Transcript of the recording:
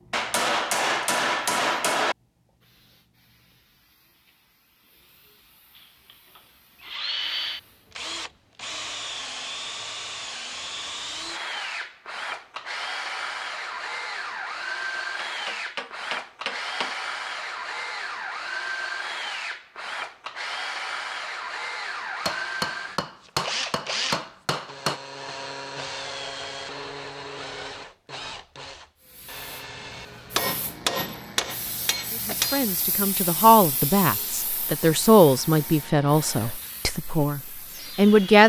Friends to come to the hall of the baths, that their souls might be fed also to the poor, and would gather